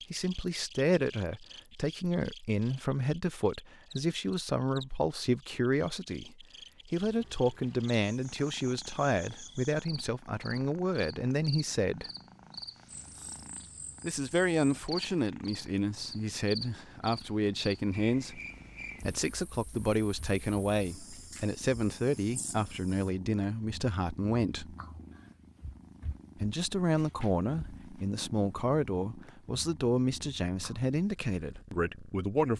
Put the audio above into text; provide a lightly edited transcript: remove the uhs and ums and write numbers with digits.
He simply stared at her, taking her in from head to foot as if she was some repulsive curiosity. He let her talk and demand until she was tired, without himself uttering a word, and then he said, "This is very unfortunate, Miss Innes," he said, after we had shaken hands. At 6 o'clock the body was taken away, and at 7:30, after an early dinner, Mr. Harton went. And just around the corner, in the small corridor, was the door Mr. Jameson had indicated. "Red with a wonderful